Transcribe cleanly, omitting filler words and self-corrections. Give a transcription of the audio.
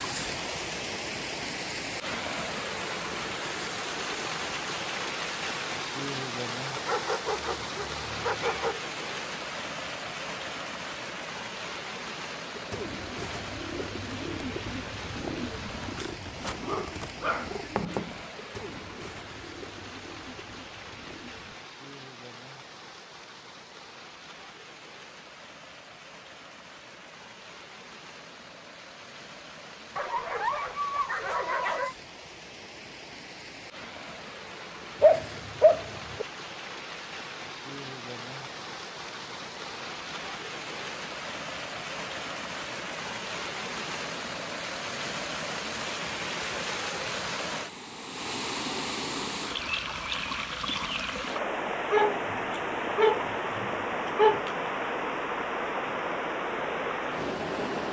(no speech)